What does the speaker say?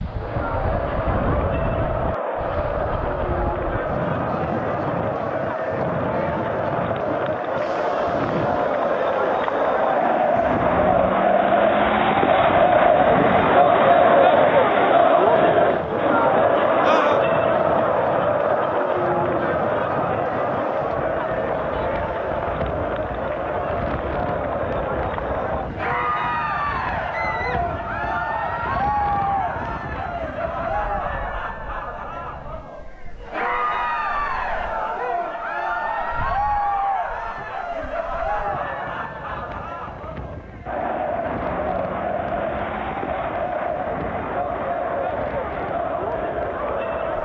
(no speech)